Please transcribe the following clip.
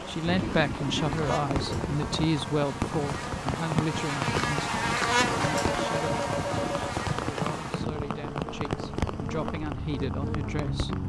She leant back and shut her eyes, and the tears welled forth, unglittering shadow slowly down her cheeks, dropping unheeded on her dress.